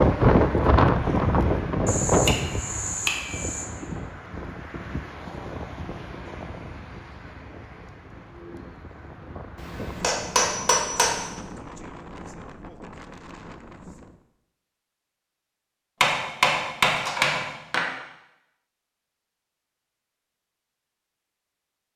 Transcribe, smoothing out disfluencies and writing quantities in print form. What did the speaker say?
(no speech)